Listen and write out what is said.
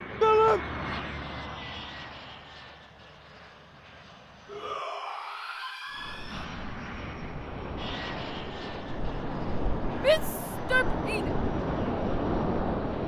Mr. Peanut!